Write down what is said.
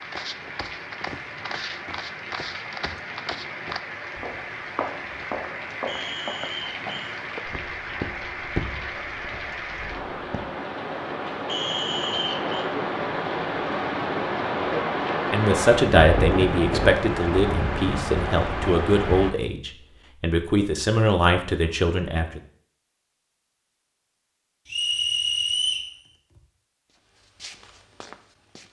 And with such a diet, they may be expected to live in peace and health to a good old age, and bequeath a similar life to their children after them.